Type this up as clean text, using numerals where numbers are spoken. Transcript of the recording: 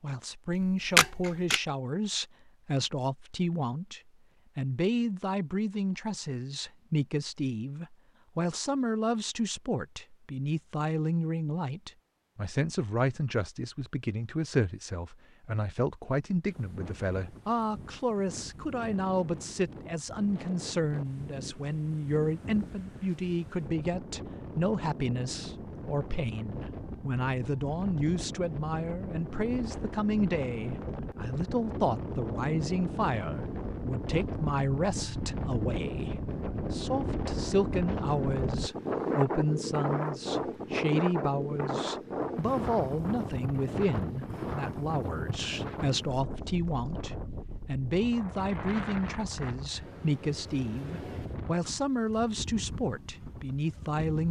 while spring shall pour his showers, as oft he wont, and bathe thy breathing tresses, meekest eve, while summer loves to sport beneath thy lingering light. My sense of right and justice was beginning to assert itself, and I felt quite indignant with the fellow. Ah, Chloris, could I now but sit as unconcerned as when your infant beauty could beget no happiness or pain. When I the dawn used to admire and praise the coming day, I little thought the rising fire would take my rest away. Soft silken hours, open suns, shady bowers, above all nothing within that lowers, as oft he wont, and bathe thy breathing tresses, meekest eve, while summer loves to sport beneath thy